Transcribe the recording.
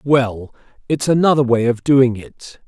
Well, it's another way of doing it.